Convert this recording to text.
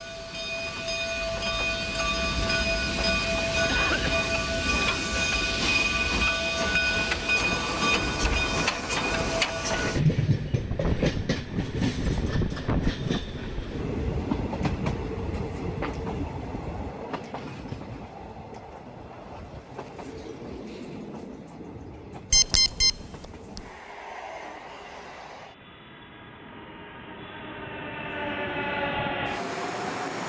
(no speech)